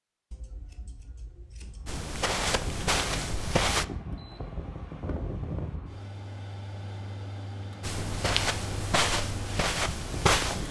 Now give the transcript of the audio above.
(no speech)